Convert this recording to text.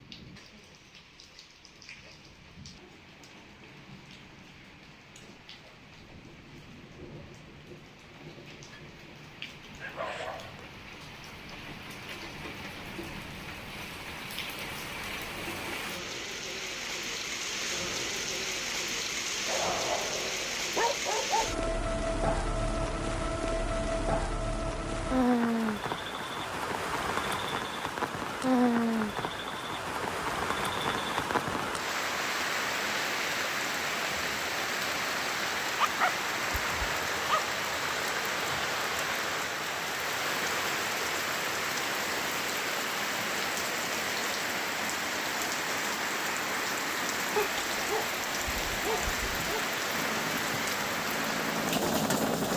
(no speech)